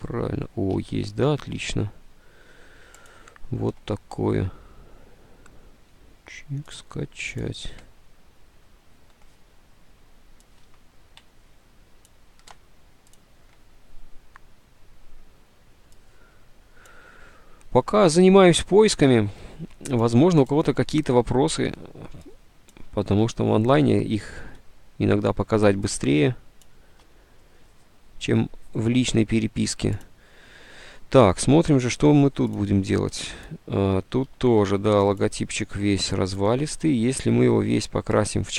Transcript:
Правильно. О, есть, да, отлично. Вот такое. Чик, скачать. Пока занимаюсь поисками, возможно, у кого-то какие-то вопросы, потому что в онлайне их иногда показать быстрее, чем в личной переписке. Так, смотрим же, что мы тут будем делать. Тут тоже, да, логотипчик весь развалистый. Если мы его весь покрасим в